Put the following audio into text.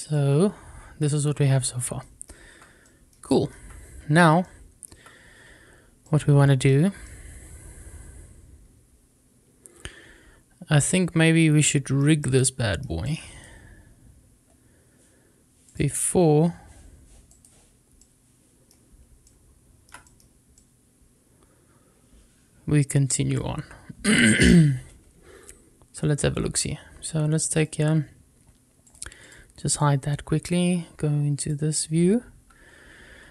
So this is what we have so far. Cool. Now what we want to do, I think maybe we should rig this bad boy before we continue on. So let's have a look see. So let's take just hide that quickly, go into this view.